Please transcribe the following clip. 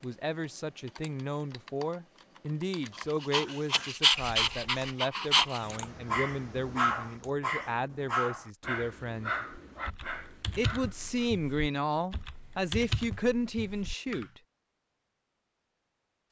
Was ever such a thing known before? Indeed, so great was the surprise that men left their plowing and women their weaving in order to add their voices to their friend. It would seem, Greenall, as if you couldn't even shoot.